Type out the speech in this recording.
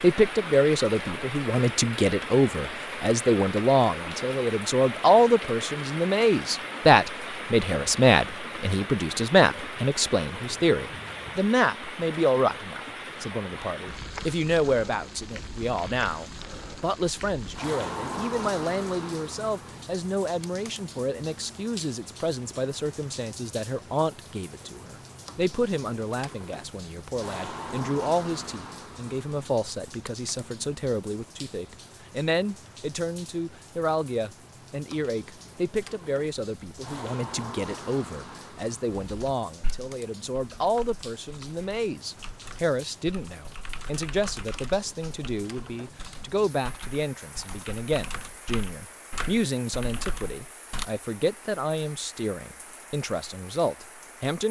They picked up various other people who wanted to get it over as they went along until they had absorbed all the persons in the maze. That made Harris mad, and he produced his map and explained his theory. The map may be all right enough, said one of the party, if you know whereabouts we are now. Thoughtless friends jeering, and even my landlady herself has no admiration for it and excuses its presence by the circumstances that her aunt gave it to her. They put him under laughing gas one year, poor lad, and drew all his teeth, and gave him a false set because he suffered so terribly with toothache. And then it turned to neuralgia and earache. They picked up various other people who wanted to get it over as they went along until they had absorbed all the persons in the maze. Harris didn't know, and suggested that the best thing to do would be to go back to the entrance and begin again. Junior. Musings on antiquity. I forget that I am steering. Interesting result. Hampton